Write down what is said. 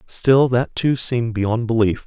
Still, that too seemed beyond belief.